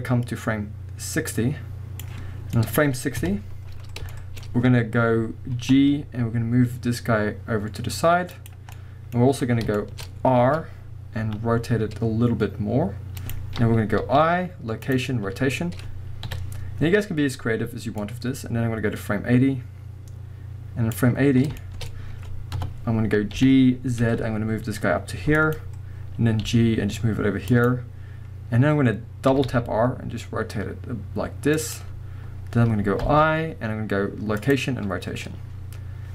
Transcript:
come to frame 60, and on frame 60 we're going to go G, and we're going to move this guy over to the side, and we're also going to go R and rotate it a little bit more. Then we're going to go I, location, rotation, and you guys can be as creative as you want with this. And then I'm going to go to frame 80, and in frame 80 I'm going to go G, Z, I'm going to move this guy up to here, and then G and just move it over here. And then I'm going to double tap R and just rotate it like this. Then I'm going to go I, and I'm going to go location and rotation.